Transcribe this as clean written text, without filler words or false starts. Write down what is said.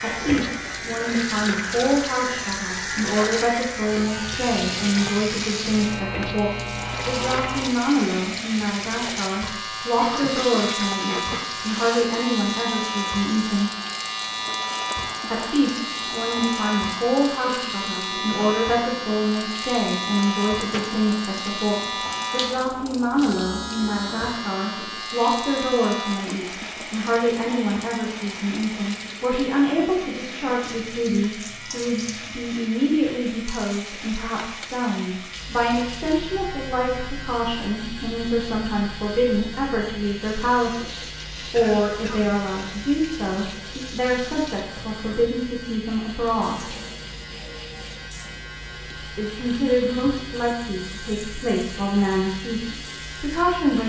wanted to find the whole house shop in order that the story may stay and enjoy the good things that before. The dog came on alone in Madagascar, locked the door from it, and hardly anyone ever sees him eaten. At feast, wanted to find the whole house shop in order that the soul may stay and enjoy the good things that before. The dog came on alone in Madagascar, locked their doors from it, and hardly anyone ever sees him eaten. Were he unable to discharge his duties, he would be immediately deposed and perhaps stoned. By an extension of the like precaution, kings are sometimes forbidden ever to leave their palaces, or, if they are allowed to do so, their subjects are forbidden to see them abroad. It is considered most likely to take place while the man is feasting. Precaution